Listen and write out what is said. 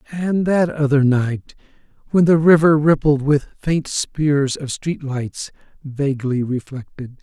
And that other night, when the river rippled with faint spears of streetlights vaguely reflected.